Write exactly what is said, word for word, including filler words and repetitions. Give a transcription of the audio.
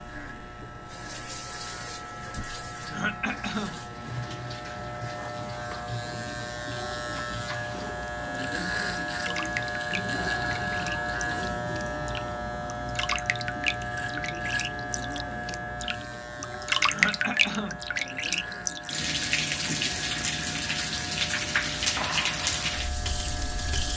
(no speech)